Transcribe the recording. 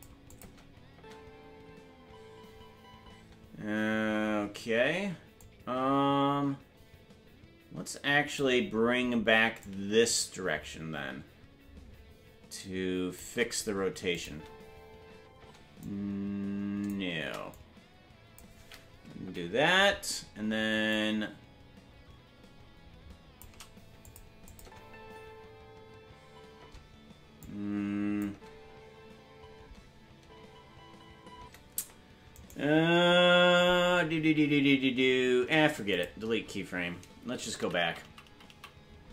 Okay. Let's actually bring back this direction then to fix the rotation. No. Do that, and then forget it. Delete keyframe. Let's just go back.